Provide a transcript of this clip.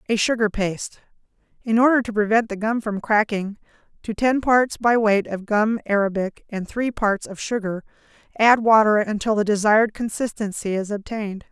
A sugar paste. In order to prevent the gum from cracking, to 10 parts by weight of gum arabic and 3 parts of sugar, add water until the desired consistency is obtained.